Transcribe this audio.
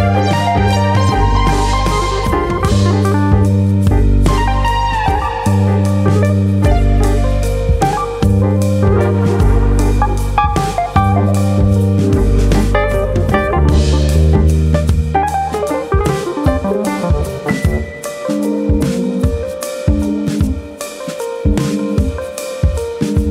(no speech)